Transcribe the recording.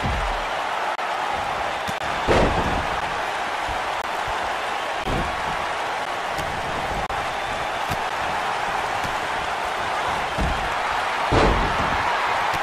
(no speech)